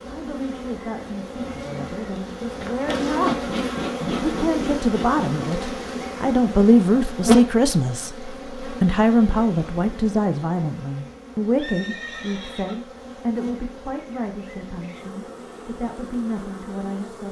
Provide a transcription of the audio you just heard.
I believe we've got some things together that is just wearing off. We can't get to the bottom of it. I don't believe Ruth will see Christmas. And Hiram Powlett wiped his eyes violently. Wicked, Ruth said, and it will be quite right if they punish me, but that would be nothing to what I have said.